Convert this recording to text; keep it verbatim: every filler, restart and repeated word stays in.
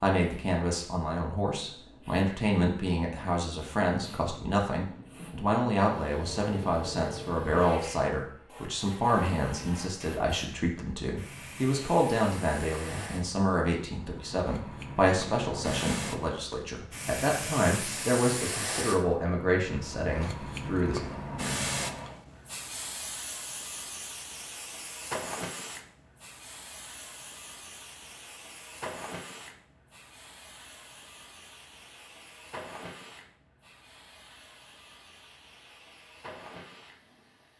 I made the canvas on my own horse. My entertainment, being at the houses of friends, cost me nothing, and my only outlay was seventy-five cents for a barrel of cider, which some farm hands insisted I should treat them to. He was called down to Vandalia in the summer of eighteen thirty-seven by a special session of the legislature. At that time, there was a considerable emigration setting through the